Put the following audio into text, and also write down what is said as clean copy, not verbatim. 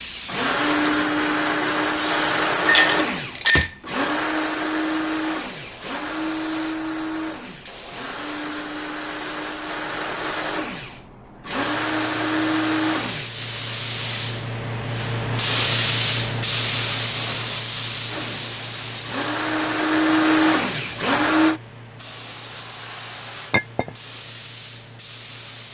(no speech)